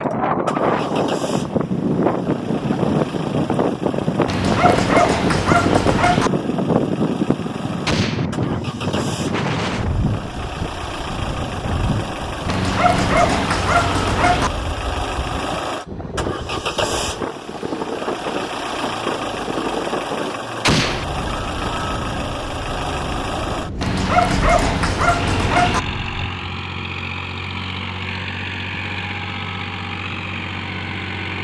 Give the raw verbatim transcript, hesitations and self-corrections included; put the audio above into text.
(no speech)